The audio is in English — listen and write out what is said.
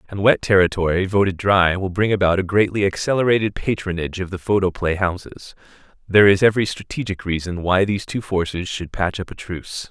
and wet territory voted dry will bring about a greatly accelerated patronage of the photoplay houses. There is every strategic reason why these two forces should patch up a truce.